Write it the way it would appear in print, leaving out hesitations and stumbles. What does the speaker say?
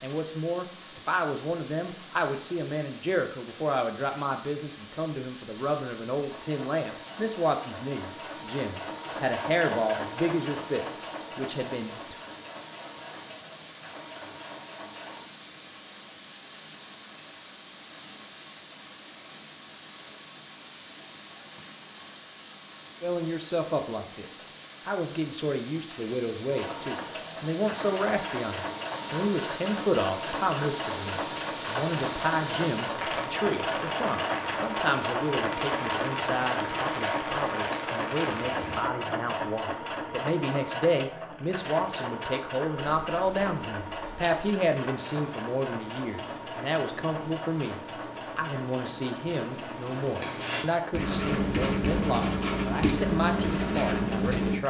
And what's more, if I was one of them, I would see a man in Jericho before I would drop my business and come to him for the rubbing of an old tin lamp. Miss Watson's knee, Jim, had a hairball as big as your fist, which had been filling yourself up like this. I was getting sort of used to the widow's ways, too, and they weren't so raspy on her. When he was 10 foot off, Tom whispered to me, I wanted to tie Jim a tree for fun. Sometimes the widow would take me inside and talk about proverbs and a way to make a body's mouth water. But maybe next day, Miss Watson would take hold and knock it all down again. Pap, he hadn't been seen for more than a year, and that was comfortable for me. I didn't want to see him no more, and I couldn't sleep one long, but I set my teeth apart and ready to try.